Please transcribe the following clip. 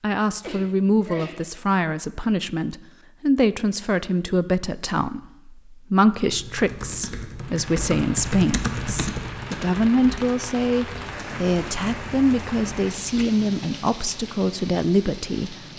I asked for the removal of this friar as a punishment, and they transferred him to a better town. Monkish tricks, as we say in Spain. The government will say they attack them because they see in them an obstacle to their liberty,